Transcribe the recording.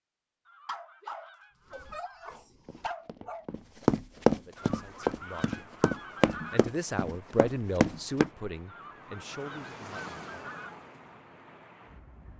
And to this hour, bread and milk, suet pudding, and shoulders of mutton.